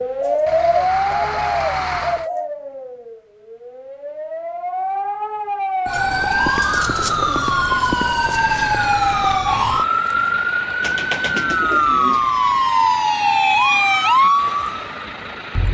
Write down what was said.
(no speech)